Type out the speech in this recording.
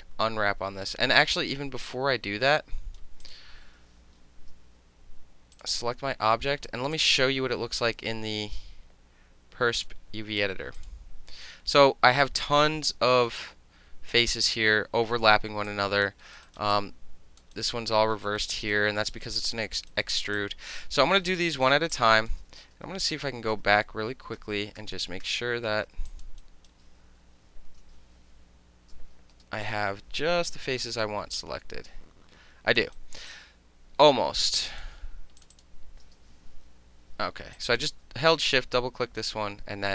unwrap on this. And actually, even before I do that, select my object, and let me show you what it looks like in the Persp UV editor. So I have tons of faces here overlapping one another. This one's all reversed here, and that's because it's an extrude. So I'm going to do these one at a time. I'm going to see if I can go back really quickly and just make sure that I have just the faces I want selected. I do. Almost. Okay, so I just held shift, double click this one, and then